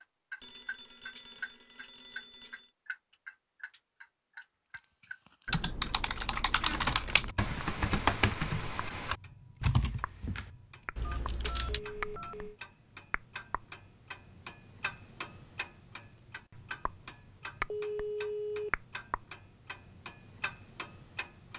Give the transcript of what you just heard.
(no speech)